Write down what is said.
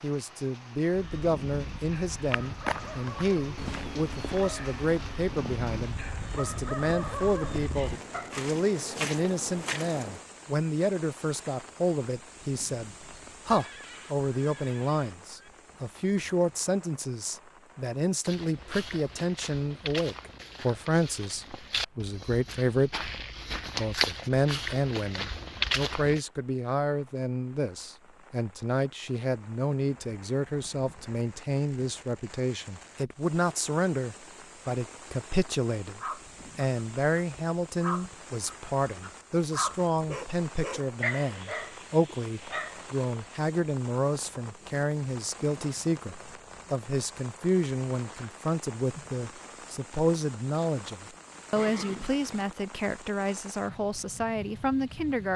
He was to beard the governor in his den, and he, with the force of a great paper behind him, was to demand for the people the release of an innocent man. When the editor first got hold of it, he said, "Huh," over the opening lines. A few short sentences that instantly pricked the attention awake, for Francis was a great favorite, both of men and women. No praise could be higher than this, and tonight she had no need to exert herself to maintain this reputation. It would not surrender, but it capitulated, and Barry Hamilton was pardoned. There's a strong pen picture of the man, Oakley, grown haggard and morose from carrying his guilty secret, of his confusion when confronted with the supposed knowledge of it. "Oh, as you please" method characterizes our whole society from the kindergarten